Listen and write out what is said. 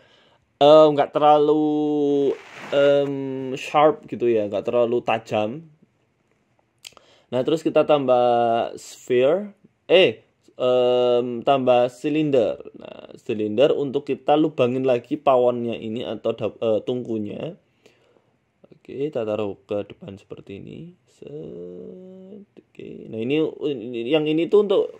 nggak terlalu sharp gitu ya, nggak terlalu tajam. Nah terus kita tambah sphere, tambah silinder. Nah silinder untuk kita lubangin lagi pawonnya ini atau tungkunya. Oke, kita taruh ke depan seperti ini. Oke, nah ini yang ini tuh untuk